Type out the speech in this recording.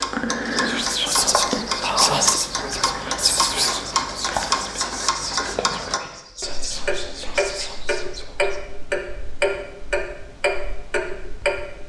(no speech)